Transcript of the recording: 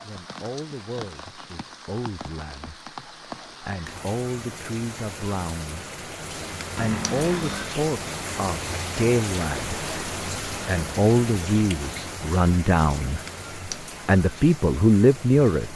when all the world is old land, and all the trees are brown, and all the sports are stale land, and all the wheels run down, and the people who live near it